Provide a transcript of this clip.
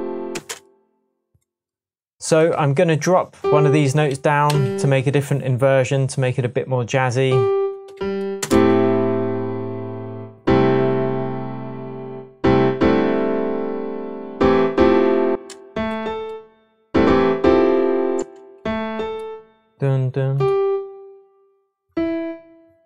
So I'm going to drop one of these notes down to make a different inversion, to make it a bit more jazzy. Dun dun.